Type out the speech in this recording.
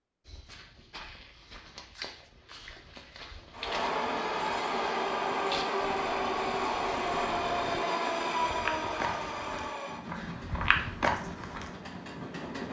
(no speech)